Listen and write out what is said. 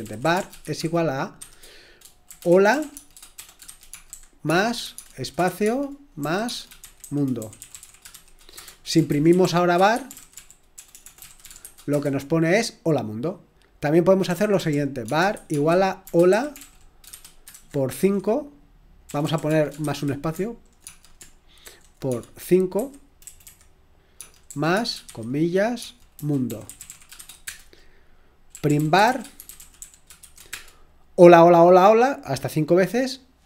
Var es igual a hola más espacio más mundo. Si imprimimos ahora var, lo que nos pone es hola mundo. También podemos hacer lo siguiente, var igual a hola por 5, vamos a poner más un espacio, por 5 más, comillas, mundo. Primvar, hola, hola, hola, hola, hasta 5 veces,